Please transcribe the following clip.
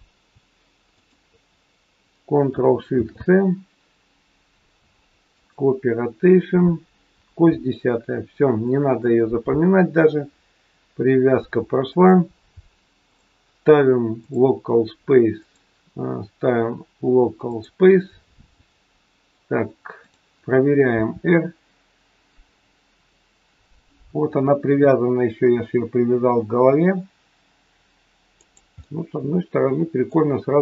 Ctrl-Shift-C, Copy Rotation, ось 10. Все, не надо ее запоминать даже. Привязка прошла. Ставим Local Space. Так, проверяем R. Вот она привязана еще, я ее привязал к голове. Ну, с одной стороны, прикольно сразу.